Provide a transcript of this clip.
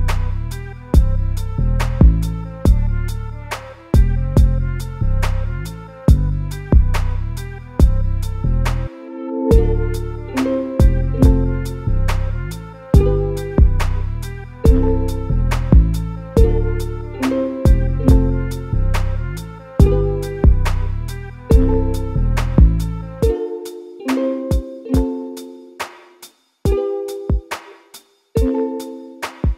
(no speech)